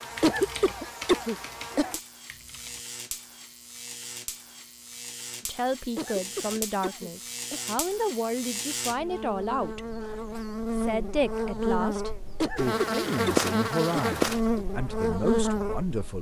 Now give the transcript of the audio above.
Help he could from the darkness. How in the world did you find it all out? Said Dick at last. The evening in her eyes, and the most wonderful